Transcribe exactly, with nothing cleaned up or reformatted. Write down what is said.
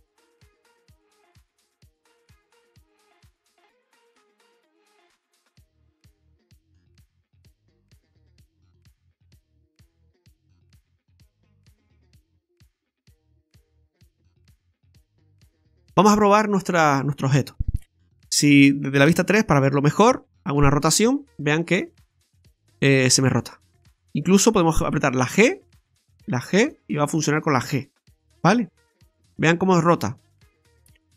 Vamos a probar nuestra, nuestro objeto. Si desde la vista tres, para verlo mejor, hago una rotación, vean que eh, se me rota. Incluso podemos apretar la G, la G y va a funcionar con la G, ¿vale? Vean cómo rota.